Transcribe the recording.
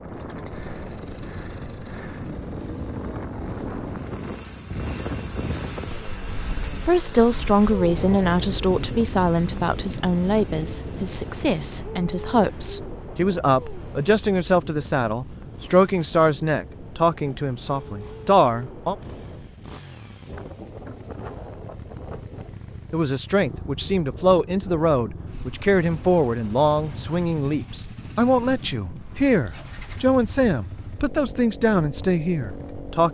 For a still stronger reason, an artist ought to be silent about his own labours, his success, and his hopes. She was up, adjusting herself to the saddle, stroking Star's neck, talking to him softly. Star, oh. There was a strength which seemed to flow into the road, which carried him forward in long, swinging leaps. I won't let you. Here, Joe and Sam, put those things down and stay here.